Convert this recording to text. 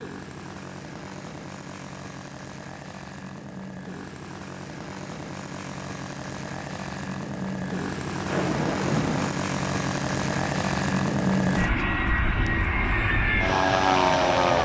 (no speech)